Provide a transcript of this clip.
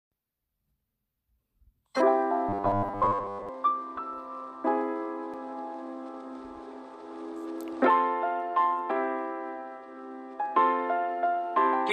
(no speech)